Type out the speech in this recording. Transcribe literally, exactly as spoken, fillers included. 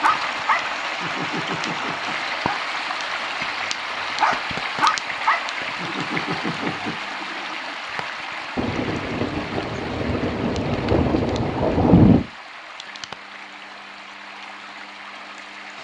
(no speech)